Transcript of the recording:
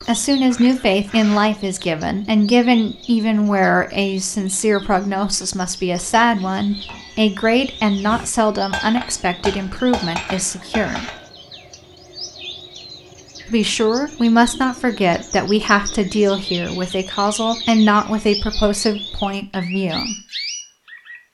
As soon as new faith in life is given, and given even where a sincere prognosis must be a sad one, a great and not seldom unexpected improvement is secured. To be sure, we must not forget that we have to deal here with a causal and not with a purposive point of view.